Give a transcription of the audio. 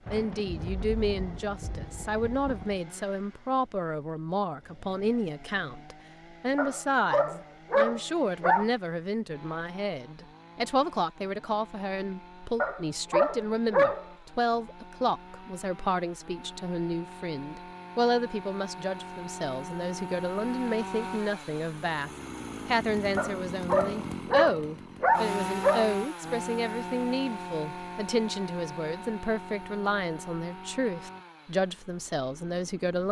Indeed, you do me injustice. I would not have made so improper a remark upon any account. And besides, I am sure it would never have entered my head. At 12 o'clock they were to call for her in Pulteney Street, and remember, 12 o'clock was her parting speech to her new friend. Well, other people must judge for themselves, and those who go to London may think nothing of Bath. Catherine's answer was only, "Oh," but it was an "oh" expressing everything needful, attention to his words and perfect reliance on their truth. Judge for themselves, and those who go to London